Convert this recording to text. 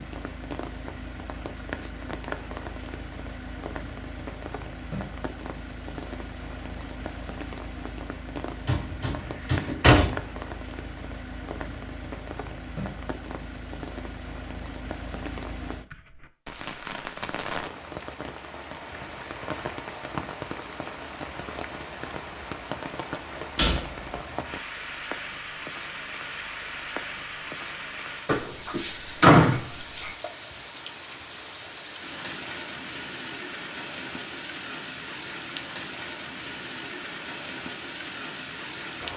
(no speech)